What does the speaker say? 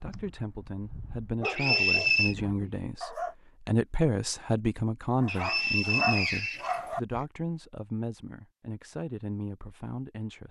Dr. Templeton had been a traveler in his younger days, and at Paris had become a convert in great measure to the doctrines of Mesmer, and excited in me a profound interest